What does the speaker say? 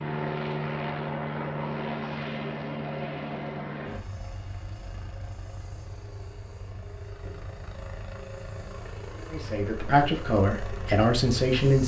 They say that the patch of color and our sensation in